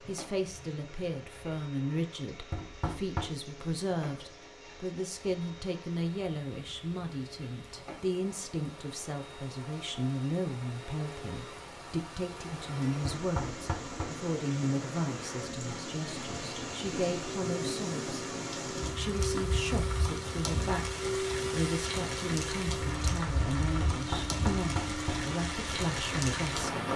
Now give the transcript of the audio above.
His face still appeared firm and rigid, the features were preserved, but the skin had taken a yellowish, muddy tint. The instinct of self-preservation alone impelled him, dictating to him his words, affording him advice as to his gestures. She gave hollow sobs. She received shocks that threw her back, with a scratching attempt of terror and anguish. Then, a rapid flash from the desk,